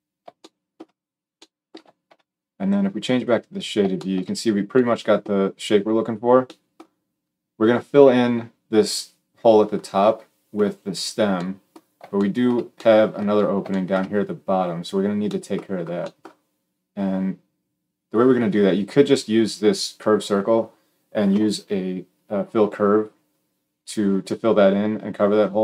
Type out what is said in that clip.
And then if we change back to the shaded view, you can see we pretty much got the shape we're looking for. We're going to fill in this hole at the top with the stem, but we do have another opening down here at the bottom, so we're going to need to take care of that. And the way we're going to do that, you could just use this curved circle and use a fill curve to fill that in and cover that hole.